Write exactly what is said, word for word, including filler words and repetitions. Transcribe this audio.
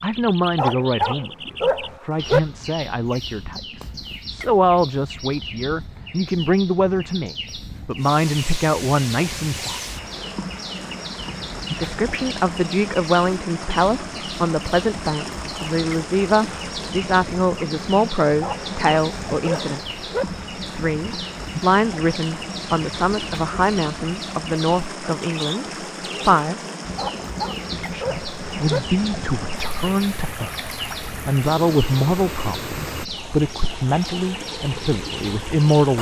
I've no mind to go right home with you, for I can't say I like your types. So I'll just wait here, and you can bring the weather to me. But mind and pick out one nice and fat. Description of the Duke of Wellington's palace on the pleasant bank of the River. This article is a small prose, tale, or incident. three. Lines written on the summit of a high mountain of the north of England. five. Would be to return to Earth and battle with mortal problems, but equipped mentally and physically with immortal